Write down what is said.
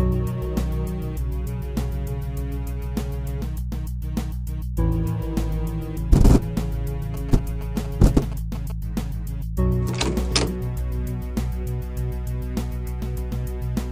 (no speech)